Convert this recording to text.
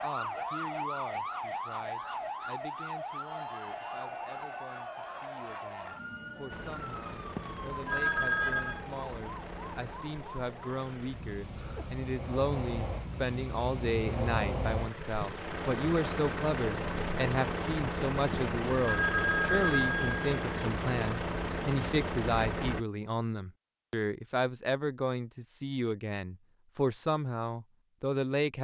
Ah, here you are, he cried. I began to wonder if I was ever going to see you again, for somehow, though the lake has grown smaller, I seem to have grown weaker, and it is lonely spending all day and night by oneself. But you are so clever, and have seen so much of the world. Surely you can think of some plan. And he fixed his eyes eagerly on them. If I was ever going to see you again, for somehow, though the lake